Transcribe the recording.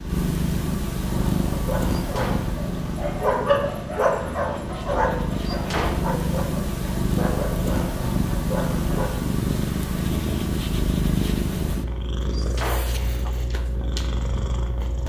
(no speech)